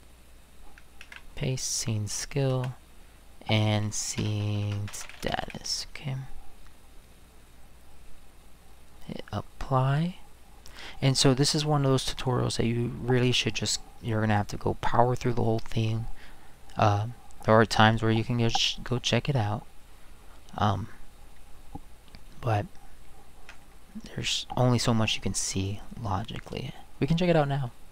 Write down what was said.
Paste scene skill and scene status. Okay. Hit apply. And so this is one of those tutorials that you really should you're gonna have to go power through the whole thing. There are times where you can just go check it out. But there's only so much you can see logically. We can check it out now.